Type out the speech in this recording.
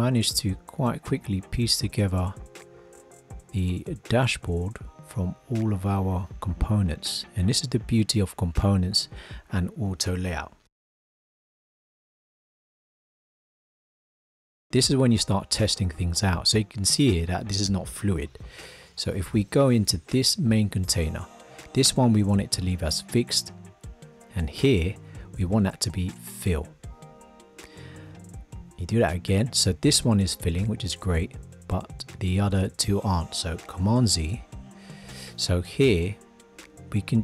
managed to quite quickly piece together the dashboard from all of our components, and this is the beauty of components and auto layout. This is when you start testing things out. So you can see here that this is not fluid. So if we go into this main container, this one we want it to leave as fixed, and here we want that to be fill. You do that again, so this one is filling, which is great, but the other two aren't. So Command Z. So here we can